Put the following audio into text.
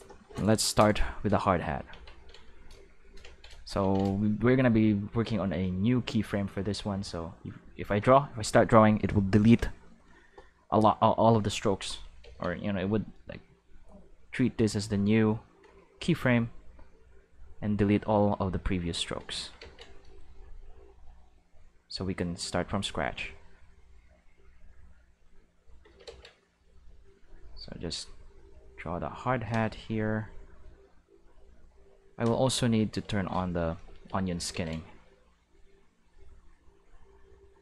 Let's start with the hard hat. So we're gonna be working on a new keyframe for this one. So if I start drawing, it will delete all of the strokes, or it would like treat this as the new keyframe and delete all of the previous strokes. So we can start from scratch. So just draw the hard hat here. I will also need to turn on the onion skinning.